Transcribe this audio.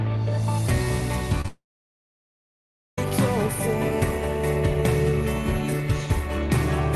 (no speech)